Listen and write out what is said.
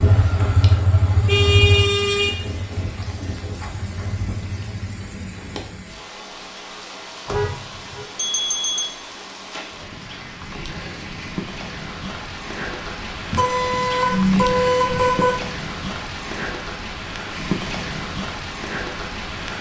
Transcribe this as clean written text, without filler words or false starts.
(no speech)